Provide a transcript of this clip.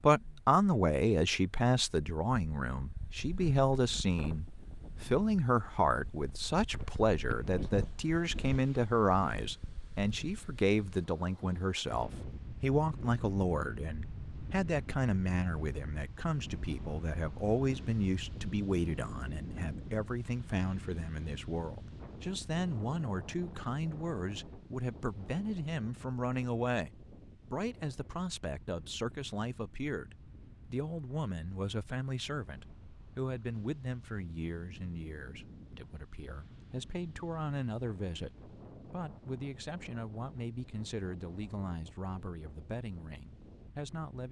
But on the way, as she passed the drawing room, she beheld a scene filling her heart with such pleasure that the tears came into her eyes, and she forgave the delinquent herself. He walked like a lord and had that kind of manner with him that comes to people that have always been used to be waited on and have everything found for them in this world. Just then, 1 or 2 kind words would have prevented him from running away. Bright as the prospect of circus life appeared, the old woman was a family servant who had been with them for years and years, it would appear, has paid Turan another visit. But, with the exception of what may be considered the legalized robbery of the betting ring, has not levied